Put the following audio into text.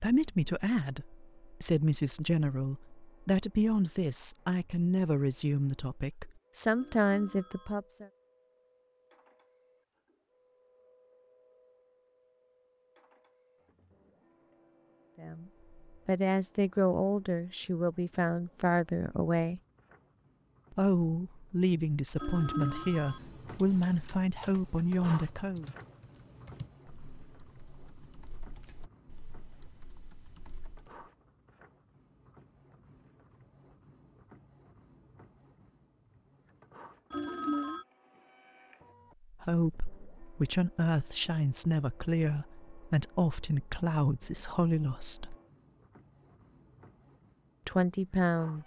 "Permit me to add," said Mrs. General, "that beyond this I can never resume the topic." Sometimes if the pups are... them, but as they grow older she will be found farther away. Oh, leaving disappointment here, will man find hope on yonder cove? Hope, which on earth shines never clear, and oft in clouds is wholly lost. £20.